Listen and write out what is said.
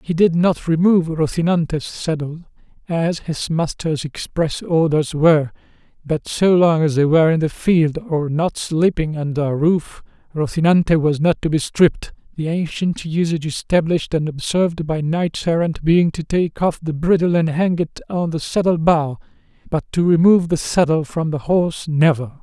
He did not remove Rocinante's saddle, as his master's express orders were, but so long as they were in the field or not sleeping under a roof, Rocinante was not to be stripped, the ancient usage established and observed by knights-errant being to take off the bridle and hang it on the saddle-bow, but to remove the saddle from the horse never.